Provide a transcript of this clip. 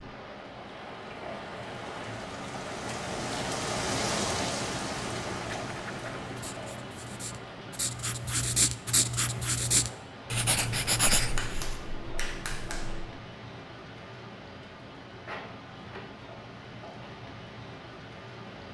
(no speech)